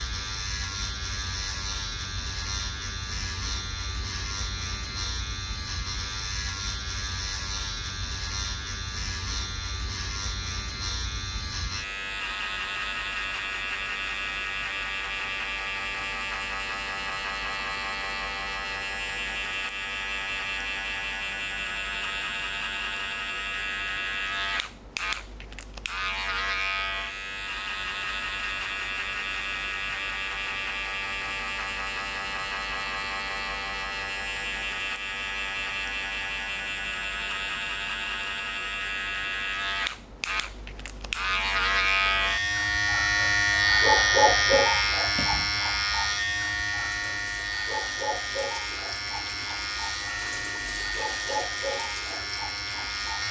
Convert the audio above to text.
(no speech)